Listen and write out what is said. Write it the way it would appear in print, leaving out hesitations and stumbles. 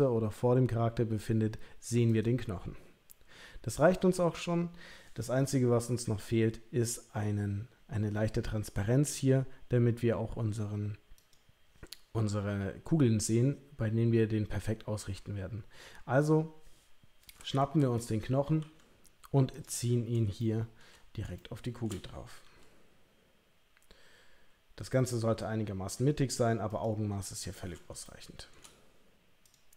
oder vor dem Charakter befindet, sehen wir den Knochen. Das reicht uns auch schon. Das Einzige, was uns noch fehlt, ist eine leichte Transparenz hier, damit wir auch unsere Kugeln sehen, bei denen wir den perfekt ausrichten werden. Also schnappen wir uns den Knochen und ziehen ihn hier direkt auf die Kugel drauf. Das Ganze sollte einigermaßen mittig sein, aber Augenmaß ist hier völlig ausreichend.